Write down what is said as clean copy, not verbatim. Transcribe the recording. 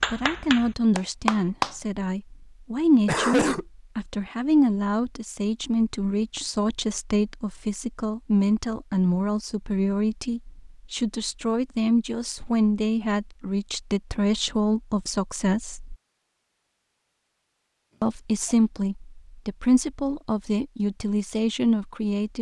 "But I cannot understand," said I, "why nature, after having allowed the sage men to reach such a state of physical, mental, and moral superiority, should destroy them just when they had reached the threshold of success. Love is simply the principle of the utilization of creative